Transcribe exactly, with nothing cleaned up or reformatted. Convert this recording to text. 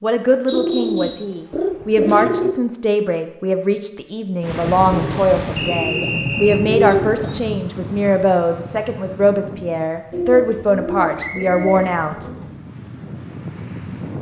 What a good little king was he! We have marched since daybreak, we have reached the evening of a long and toilsome day. We have made our first change with Mirabeau, the second with Robespierre, the third with Bonaparte. We are worn out.